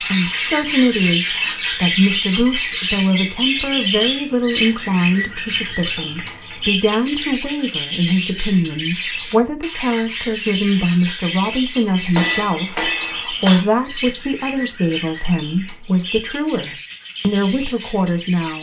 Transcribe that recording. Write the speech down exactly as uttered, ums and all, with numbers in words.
and certain it is that Mister Booth, though of a temper very little inclined to suspicion, began to waver in his opinion whether the character given by Mister Robinson of himself, or that which the others gave of him, was the truer. In their winter quarters now,